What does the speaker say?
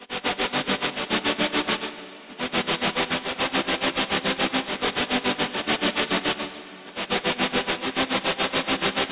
(no speech)